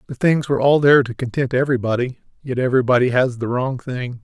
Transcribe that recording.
The things were all there to content everybody, yet everybody has the wrong thing.